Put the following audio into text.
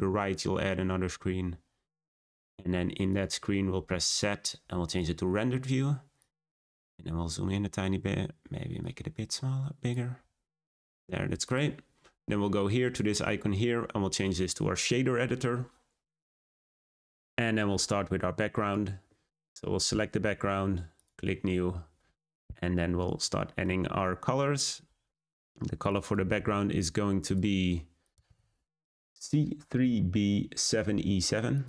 the right, you'll add another screen. And then in that screen, we'll press set and we'll change it to rendered view. And then we'll zoom in a tiny bit, maybe make it a bit smaller, bigger. There, that's great. Then we'll go here to this icon here and we'll change this to our shader editor. And then we'll start with our background. So we'll select the background, click new, and then we'll start adding our colors. The color for the background is going to be C3B7E7.